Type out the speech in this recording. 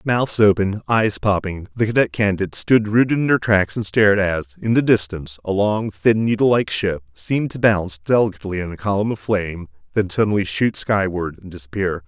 Mouths open, eyes popping, the cadet candidates stood rooted in their tracks and stared as, in the distance, a long, thin needle-like ship seemed to balance delicately in a column of flame, then suddenly shoot skyward and disappear.